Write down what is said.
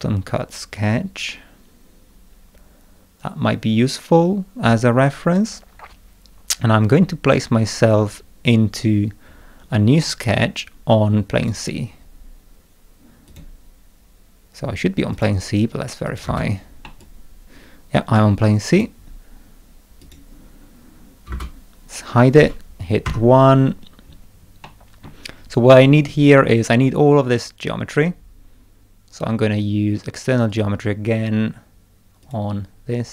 Tomcat sketch. That might be useful as a reference. And I'm going to place myself into a new sketch on plane C. So I should be on plane C, but let's verify. Yeah, I'm on plane C. Let's hide it, hit 1. So what I need here is I need all of this geometry. So I'm going to use external geometry again on this.